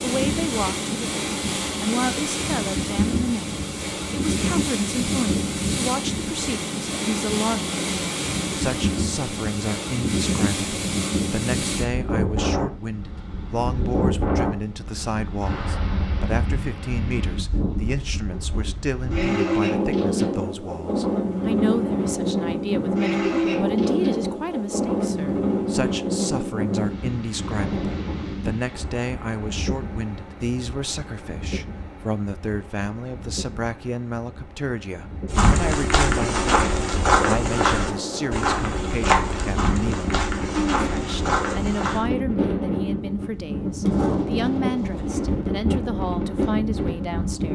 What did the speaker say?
Away they walked together, and while Isabella examined the man, it was Catherine's employment to watch the proceedings of these alarming men. Such sufferings are indescribable. The next day I was short-winded. Long bores were driven into the side walls, but after 15 meters, the instruments were still impeded by the thickness of those walls. I know there is such an idea with many people, but indeed it is quite a mistake, sir. Such sufferings are indescribable. The next day I was short-winded. These were suckerfish, from the third family of the Sabrachian Malacoptergia. When I returned on I mentioned the serious complication to Captain Nemo. Refreshed, and in a quieter mood than he had been for days, the young man dressed and entered the hall to find his way downstairs.